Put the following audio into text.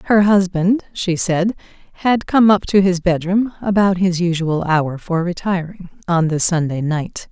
Her husband, she said, had come up to his bedroom about his usual hour for retiring on the Sunday night.